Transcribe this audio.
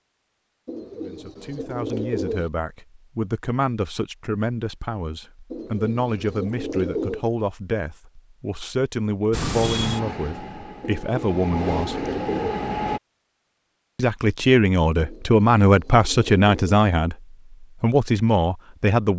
Experience of 2,000 years at her back, with the command of such tremendous powers, and the knowledge of a mystery that could hold off death, was certainly worth falling in love with, if ever woman was. Exactly cheering order to a man who had passed such a night as I had, and what is more, they had the